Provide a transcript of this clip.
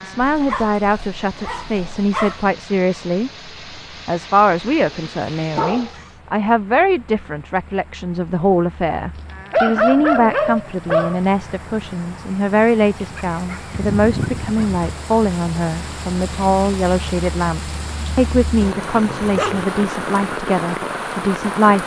The smile had died out of Shattuck's face, and he said quite seriously, "As far as we are concerned, Naomi, I have very different recollections of the whole affair." She was leaning back comfortably in a nest of cushions in her very latest gown, with a most becoming light falling on her from the tall, yellow-shaded lamp. "Take with me the consolation of a decent life together, a decent life